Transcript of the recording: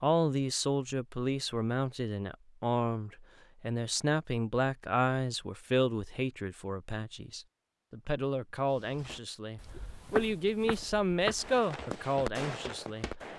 All these soldier police were mounted and armed, and their snapping black eyes were filled with hatred for Apaches. The peddler called anxiously, "Will you give me some mesco?" Called anxiously,